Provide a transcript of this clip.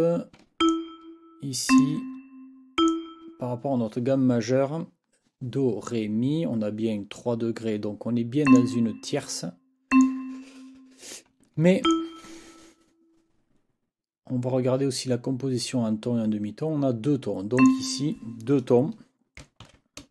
ici, par rapport à notre gamme majeure, Do, Ré, Mi, on a bien 3 degrés, donc on est bien dans une tierce. Mais on va regarder aussi la composition en ton et en demi-ton. On a 2 tons, donc ici 2 tons.